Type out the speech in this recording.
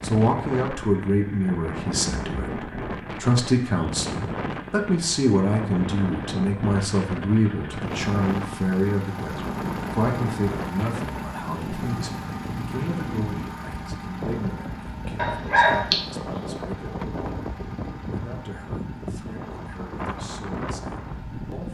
So walking up to a great mirror, he said to it, "Trusty counselor, let me see what I can do to make myself agreeable to the charming fairy of the desert, for I can think of nothing but how to please her." The king of the golden eyes, indignant at the careful his wicked, went up to her and threatening her with his sword, saying, "All